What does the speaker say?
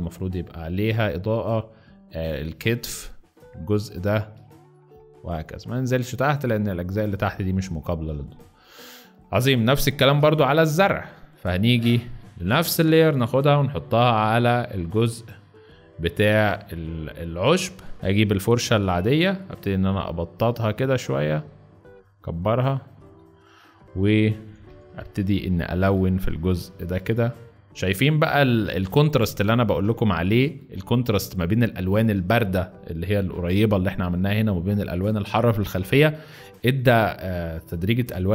المفروض يبقى عليها اضاءة الكتف الجزء ده وهكذا، ما ننزلش تحت لان الاجزاء اللي تحت دي مش مقابلة للضوء. عظيم. نفس الكلام برضو على الزرع، فهنيجي لنفس اللاير ناخدها ونحطها على الجزء بتاع العشب. اجيب الفرشة العادية ابتدي ان انا ابططها كده شوية، اكبرها وابتدي ان الون في الجزء ده كده. شايفين بقى الكونتراست اللي انا بقول لكم عليه، الكونتراست ما بين الالوان البارده اللي هي القريبه اللي احنا عملناها هنا وبين الالوان الحاره في الخلفيه، ادى تدريجه الوان